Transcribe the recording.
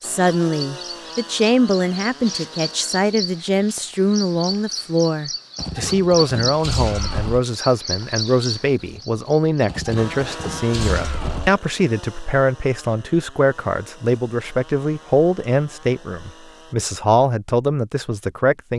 Suddenly, the Chamberlain happened to catch sight of the gems strewn along the floor. To see Rose in her own home, and Rose's husband, and Rose's baby, was only next in interest to seeing Europe. He now proceeded to prepare and paste on 2 square cards, labeled respectively Hold and Stateroom. Mrs. Hall had told them that this was the correct thing